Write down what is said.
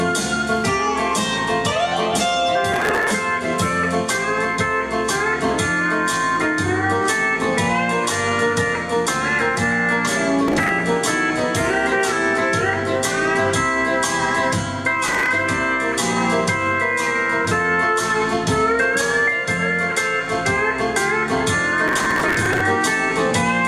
(no speech)